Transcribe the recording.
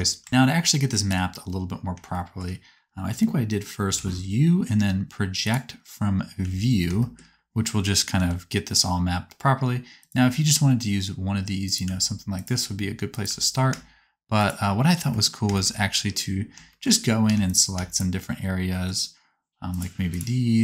Now to actually get this mapped a little bit more properly, I think what I did first was U and then project from view, which will just kind of get this all mapped properly. Now, if you just wanted to use one of these, you know, something like this would be a good place to start. But what I thought was cool was actually to just go in and select some different areas, like maybe these.